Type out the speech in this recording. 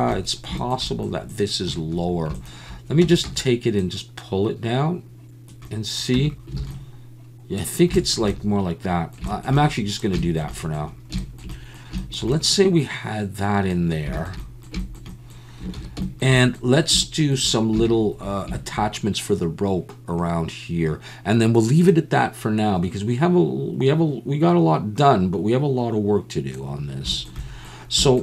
It's possible that this is lower. Let me just take it and just pull it down and see. Yeah, I think it's like more like that. I'm actually just going to do that for now. So let's say we had that in there. And let's do some little attachments for the rope around here, and then we'll leave it at that for now because we got a lot done, but we have a lot of work to do on this. So